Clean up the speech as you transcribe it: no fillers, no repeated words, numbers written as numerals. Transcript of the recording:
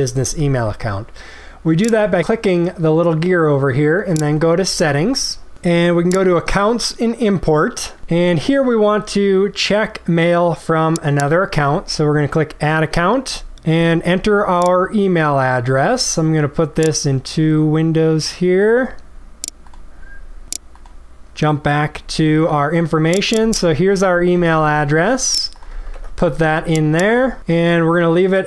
business email account. We do that by clicking the little gear over here and then go to Settings. And we can go to Accounts and Import. And here we want to check mail from another account. So we're going to click Add Account and enter our email address. I'm going to put this in 2 windows here. Jump back to our information. So here's our email address. Put that in there, and we're going to leave it